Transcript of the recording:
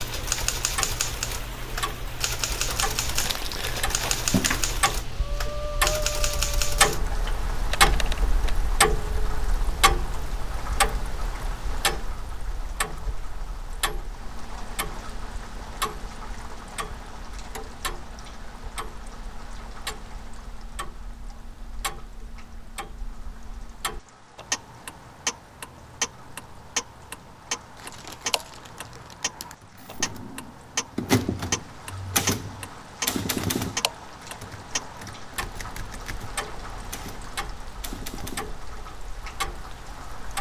(no speech)